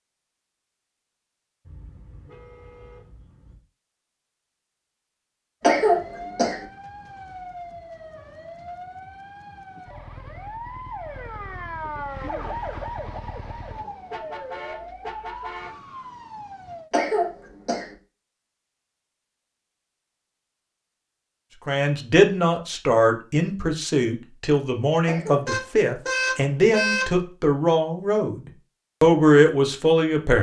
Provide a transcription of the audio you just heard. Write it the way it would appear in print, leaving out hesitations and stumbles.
Crayons did not start in pursuit till the morning of the 5th, and then took the raw road. Over it was fully apparent